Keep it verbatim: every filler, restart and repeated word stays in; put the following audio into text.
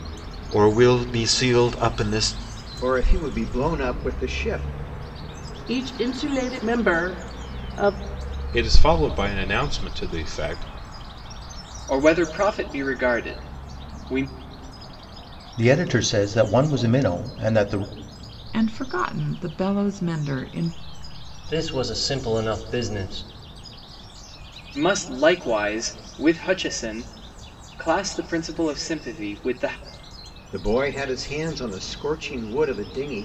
Or we'll be sealed up in this... Or if he would be blown up with the ship. Each insulated member of... It is followed by an announcement to the effect. Or whether Prophet be regarded. We... The editor says that one was a minnow, and that the... And forgotten the bellows mender in... This was a simple enough business. Must likewise, with Hutchison, class the principle of sympathy with the... The boy had his hands on the scorching wood of a dinghy.